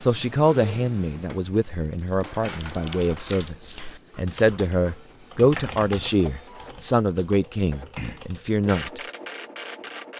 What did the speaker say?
So she called a handmaid that was with her in her apartment by way of service, and said to her, "Go to Ardashir, son of the great king, and fear not."